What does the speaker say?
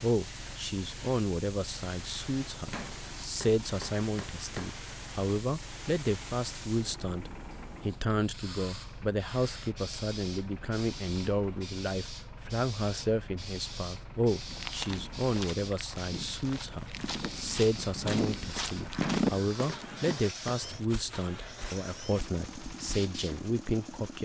Oh, she's on whatever side suits her, said Sir Simon testily. However, let the first will stand. He turned to go, but the housekeeper, suddenly becoming endowed with life, flung herself in his path. Oh, she's on whatever side suits her, said Sir Simon testily. However, let the first will stand for a fortnight, said Jane, weeping copiously.